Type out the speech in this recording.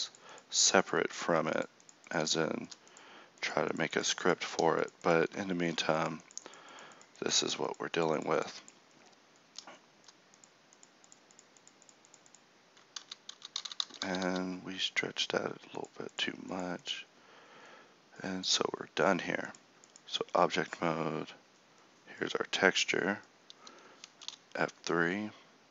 separate from it, as in try to make a script for it. But in the meantime, this is what we're dealing with. And we stretched that a little bit too much. And so we're done here. So object mode, here's our texture, F3,